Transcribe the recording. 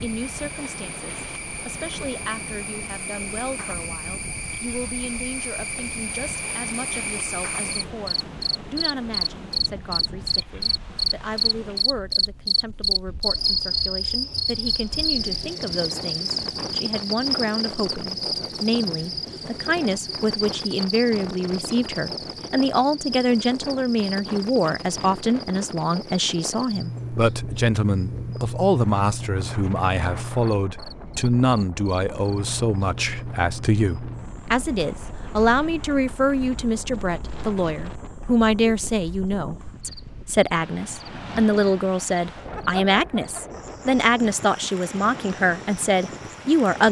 In new circumstances, especially after you have done well for a while, you will be in danger of thinking just as much of yourself as before. Do not imagine, said Godfrey stiffly, that I believe a word of the contemptible reports in circulation. That he continued to think of those things, she had one ground of hoping, namely, the kindness with which he invariably received her, and the altogether gentler manner he wore as often and as long as she saw him. But, gentlemen, of all the masters whom I have followed, to none do I owe so much as to you. As it is, allow me to refer you to Mr. Brett, the lawyer, whom I dare say you know, said Agnes. And the little girl said, I am Agnes. Then Agnes thought she was mocking her and said, You are ugly.